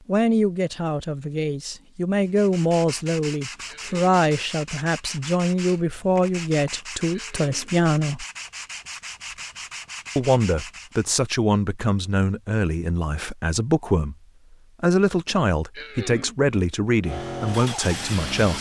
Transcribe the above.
When you get out of the gates, you may go more slowly, for I shall perhaps join you before you get to Torrespiano. No wonder that such a one becomes known early in life as a bookworm. As a little child, he takes readily to reading and won't take to much else.